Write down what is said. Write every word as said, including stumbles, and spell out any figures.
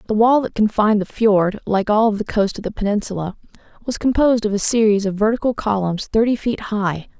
The wall that confined the fjord, like all of the coast of the peninsula, was composed of a series of vertical columns thirty feet high,